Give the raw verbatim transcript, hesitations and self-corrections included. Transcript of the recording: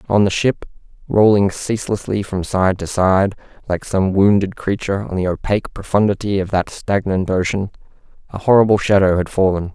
On the ship, rolling ceaselessly from side to side, like some wounded creature on the opaque profundity of that stagnant ocean, a horrible shadow had fallen,